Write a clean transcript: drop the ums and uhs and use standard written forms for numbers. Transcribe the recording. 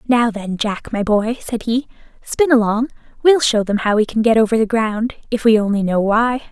"Now then, Jack, my boy," said he, "spin along. We'll show them how we can get over the ground, if we only know why."